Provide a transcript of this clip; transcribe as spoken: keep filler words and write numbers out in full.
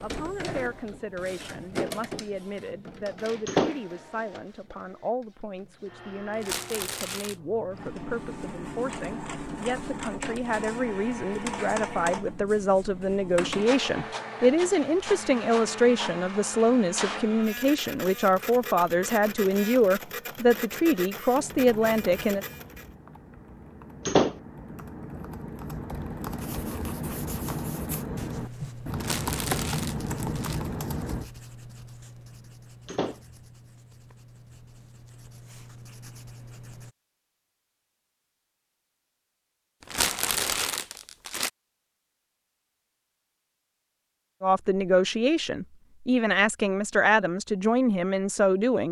Upon a fair consideration, it must be admitted that though the treaty was silent upon all the points which the United States had made war for the purpose of enforcing, yet the country had every reason to be gratified with the result of the negotiation. It is an interesting illustration of the slowness of communication which our forefathers had to endure that the treaty crossed the Atlantic in a off the negotiation, even asking Mister Adams to join him in so doing.